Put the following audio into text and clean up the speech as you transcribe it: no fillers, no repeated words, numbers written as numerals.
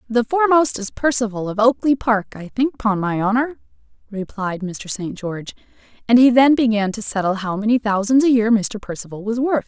"The foremost is Percival of Oakley Park, I think, 'pon my honour," replied Mr. St. George, and he then began to settle how many thousands a year Mr. Percival was worth.